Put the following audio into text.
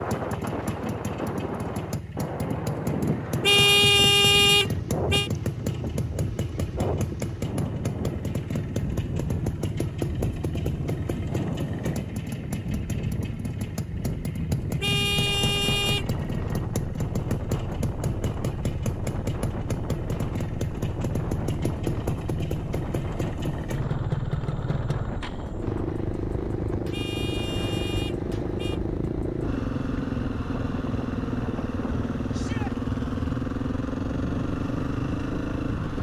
(no speech)